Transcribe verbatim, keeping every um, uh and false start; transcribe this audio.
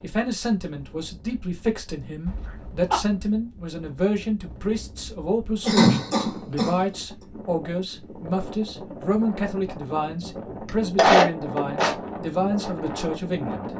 If any sentiment was deeply fixed in him, that sentiment was an aversion to priests of all persuasions, Levites, augurs, muftis, Roman Catholic divines, Presbyterian divines, divines of the Church of England.